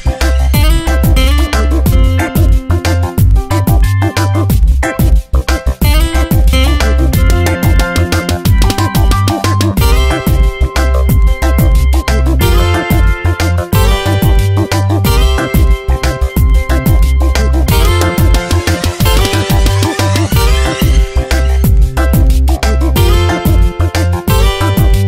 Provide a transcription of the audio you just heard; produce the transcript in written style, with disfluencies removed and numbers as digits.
(no speech)